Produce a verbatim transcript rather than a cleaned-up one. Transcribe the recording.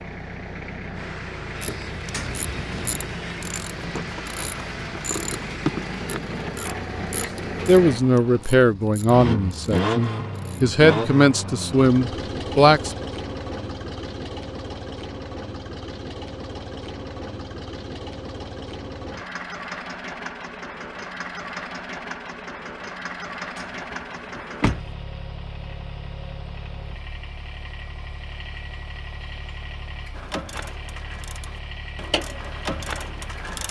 There was no repair going on in the section. His head commenced to swim. Black